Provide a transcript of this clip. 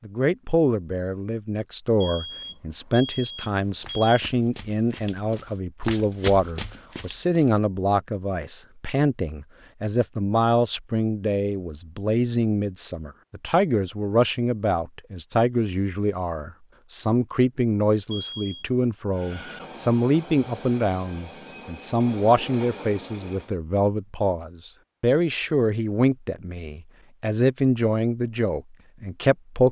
The great polar bear lived next door, and spent his time splashing in and out of a pool of water, or sitting on a block of ice, panting, as if the mild spring day was blazing midsummer. The tigers were rushing about, as tigers usually are, some creeping noiselessly to and fro, some leaping up and down, and some washing their faces with their velvet paws. Very sure he winked at me, as if enjoying the joke, and kept poking